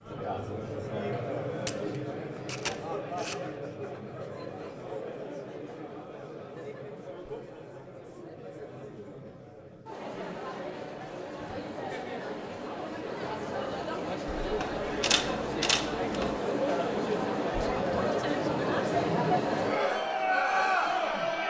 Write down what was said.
(no speech)